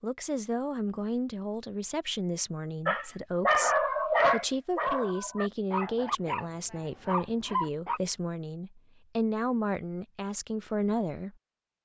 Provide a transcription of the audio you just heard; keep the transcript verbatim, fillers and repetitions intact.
"Looks as though I'm going to hold a reception this morning," said Oakes, the chief of police making an engagement last night for an interview this morning, and now Martin asking for another.